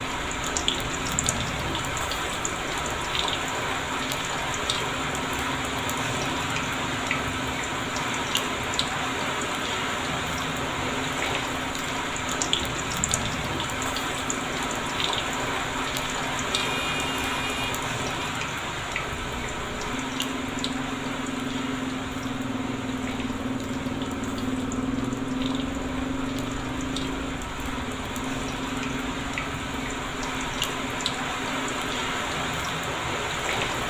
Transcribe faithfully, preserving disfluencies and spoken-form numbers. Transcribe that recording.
(no speech)